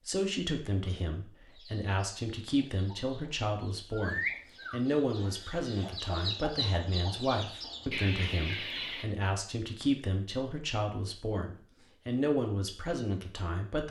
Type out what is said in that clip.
So she took them to him, and asked him to keep them till her child was born. And no one was present at the time but the headman's wife. Took them to him, and asked him to keep them till her child was born. And no one was present at the time but